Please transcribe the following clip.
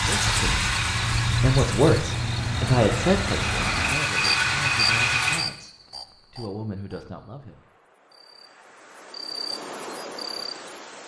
Interesting. And what's worse, if I had said such things, to a woman who does not love him.